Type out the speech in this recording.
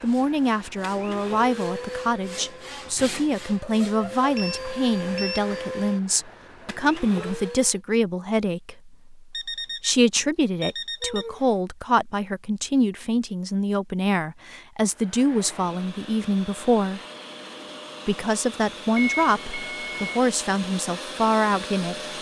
The morning after our arrival at the cottage, Sophia complained of a violent pain in her delicate limbs, accompanied with a disagreeable headache. She attributed it to a cold caught by her continued faintings in the open air, as the dew was falling the evening before. Because of that one drop, the horse found himself far out in it,